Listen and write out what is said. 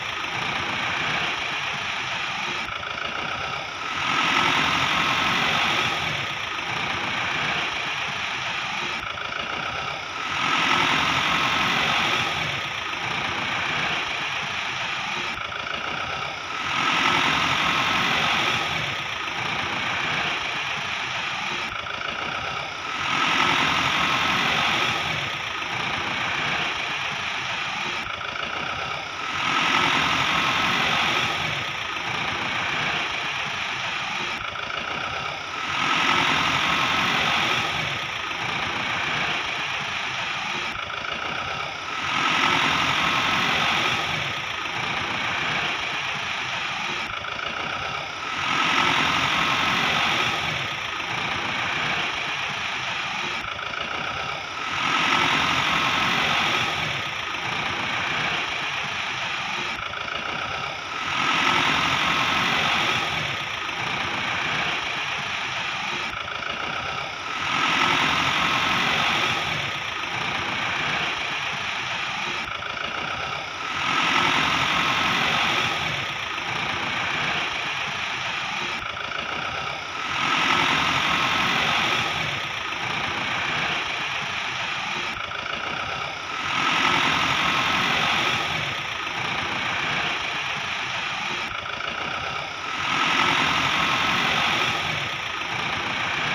(no speech)